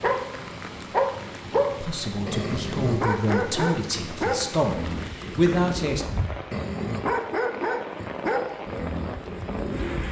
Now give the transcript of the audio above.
Possible to behold the rotundity of the stomach without it.